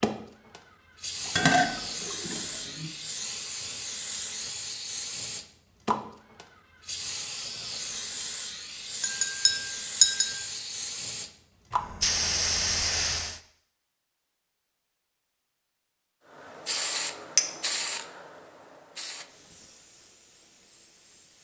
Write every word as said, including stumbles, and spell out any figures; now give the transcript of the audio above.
(no speech)